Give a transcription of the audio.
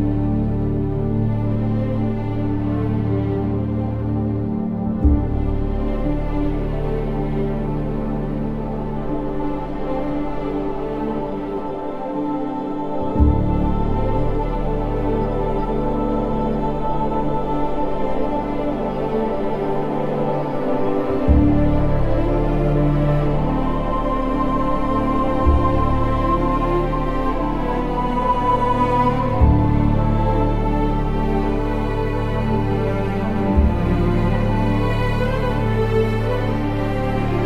(no speech)